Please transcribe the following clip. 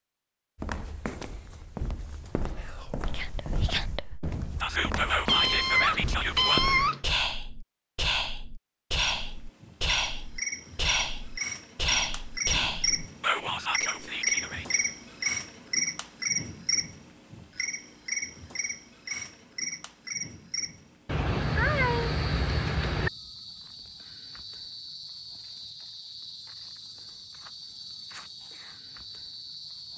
(no speech)